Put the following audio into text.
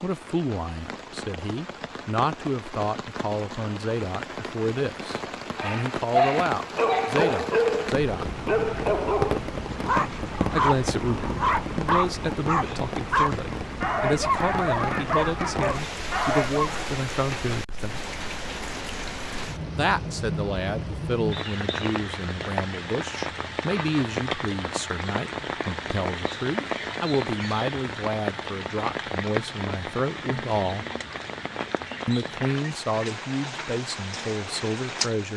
"What a fool I am," said he, "not to have thought to call upon Zadok before this." And he called aloud, "Zadok, Zadok." I glanced at Reuben, who was at the moment talking firmly, and as he caught my eye, he held up his hand with a warmth that I found very pathetic. "That," said the lad who fiddled when the Jew was in the bramble bush, "may be as you please, Sir Knight, and to tell the truth, I will be mightily glad for a drop to moisten my throat withal." When the queen saw the huge basin full of silver treasure